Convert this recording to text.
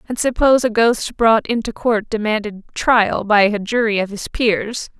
And suppose a ghost brought into court demanded trial by a jury of his peers.